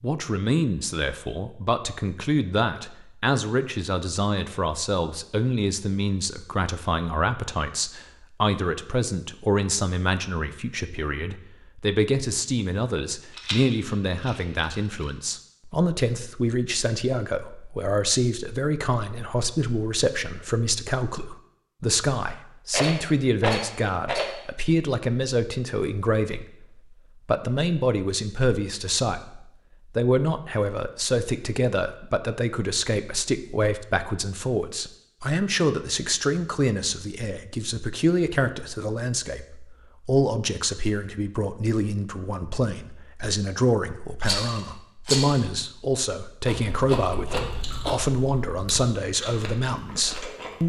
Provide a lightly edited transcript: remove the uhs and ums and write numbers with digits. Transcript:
What remains, therefore, but to conclude that, as riches are desired for ourselves only as the means of gratifying our appetites, either at present or in some imaginary future period, they beget esteem in others merely from their having that influence. On the 10th we reached Santiago, where I received a very kind and hospitable reception from Mr. Calclu. The sky, seen through the advanced guard, appeared like a mezzotinto engraving, but the main body was impervious to sight. They were not, however, so thick together but that they could escape a stick waved backwards and forwards. I am sure that this extreme clearness of the air gives a peculiar character to the landscape, all objects appearing to be brought nearly into one plane, as in a drawing or panorama. The miners, also, taking a crowbar with them, often wander on Sundays over the mountains.